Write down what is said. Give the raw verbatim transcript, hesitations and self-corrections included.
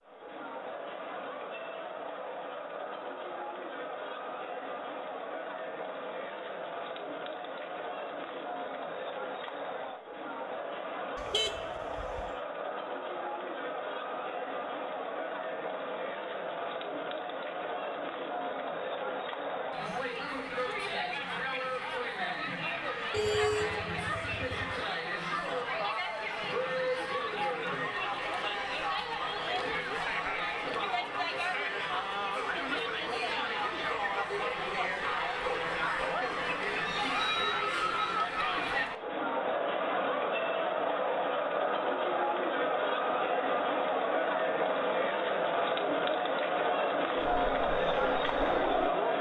(no speech)